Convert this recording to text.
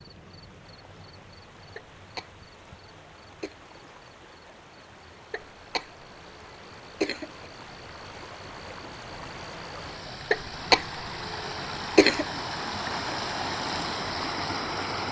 (no speech)